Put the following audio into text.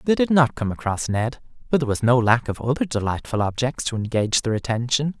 They did not come across Ned, but there was no lack of other delightful objects to engage their attention.